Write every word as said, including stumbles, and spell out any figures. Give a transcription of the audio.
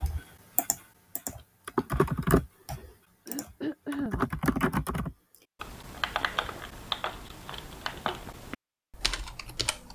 (no speech)